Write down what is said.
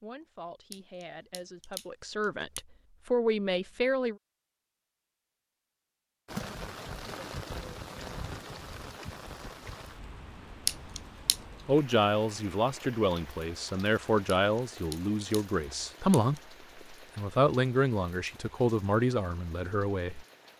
One fault he had as a public servant, for we may fairly Oh, Giles, you've lost your dwelling place, and therefore, Giles, you'll lose your grace. Come along. And without lingering longer, she took hold of Marty's arm and led her away.